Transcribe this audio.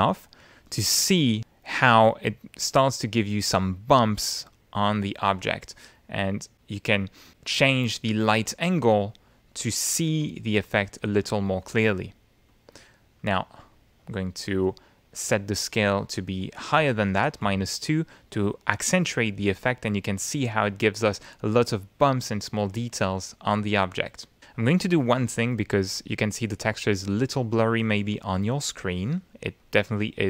to see how it starts to give you some bumps on the object, and you can change the light angle to see the effect a little more clearly. Now I'm going to set the scale to be higher than that, -2, to accentuate the effect, and you can see how it gives us a lot of bumps and small details on the object. I'm going to do one thing because you can see the texture is a little blurry maybe on your screen. It definitely